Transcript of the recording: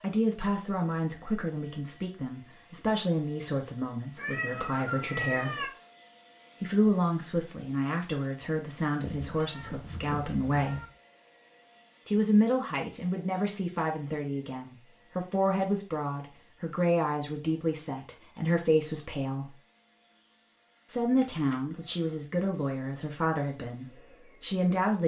"Ideas pass through our minds quicker than we can speak them, especially in these sorts of moments," was the reply of Richard Hare. He flew along swiftly, and I afterwards heard the sound of his horse's hoofs galloping away. She was of middle height, and would never see 35 again. Her forehead was broad, her grey eyes were deeply set, and her face was pale. It was said in the town that she was as good a lawyer as her father had been. She undoubtedly